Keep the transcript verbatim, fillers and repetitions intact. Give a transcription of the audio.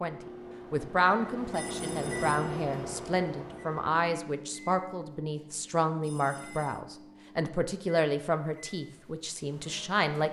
twenty, with brown complexion and brown hair, splendid from eyes which sparkled beneath strongly marked brows, and particularly from her teeth, which seemed to shine like